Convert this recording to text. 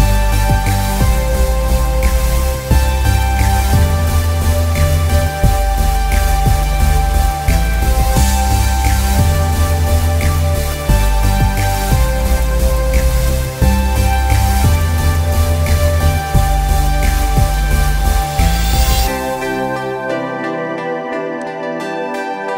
(no speech)